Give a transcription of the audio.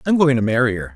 I'm going to marry her.